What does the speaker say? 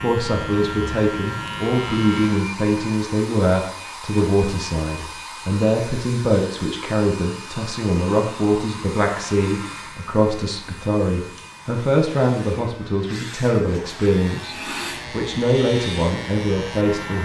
Poor sufferers were taken, all bleeding and fainting as they were, to the waterside, and there put in boats which carried them, tossing on the rough waters of the Black Sea, across to Scutari. Her first round of the hospitals was a terrible experience, which no later one ever replaced for